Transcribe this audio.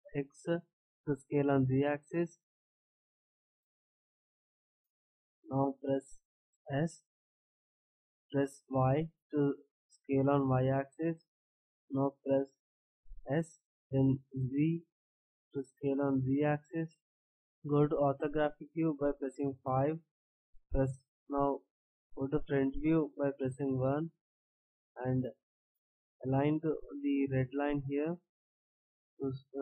x, the scale on z-axis. Now press S, press Y to scale on y-axis. Now press S, then Z to scale on z-axis. Go to orthographic view by pressing 5. Now go to front view by pressing 1 and align the red line here to